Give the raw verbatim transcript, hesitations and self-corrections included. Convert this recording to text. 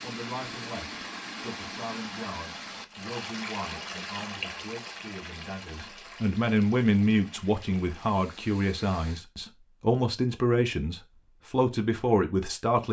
On the right and left stood the silent jars, robed in white and armed with great spears and daggers, and men and women mute watching with hard, curious eyes. Almost inspirations floated before it with startling